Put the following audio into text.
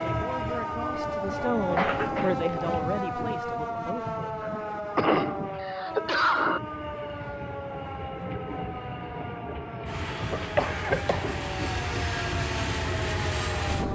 bore her across to the stone where they had already placed a little boat for her.